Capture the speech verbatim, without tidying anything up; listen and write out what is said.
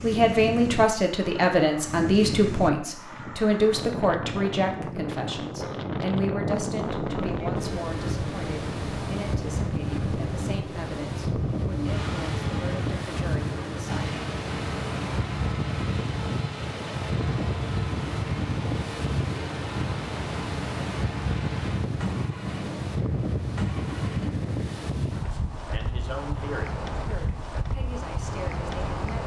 We had vainly trusted to the evidence on these two points to induce the court to reject the confessions, and we were destined to be once more disappointed in anticipating that the same evidence would influence the verdict of the jury in deciding. And his own theory.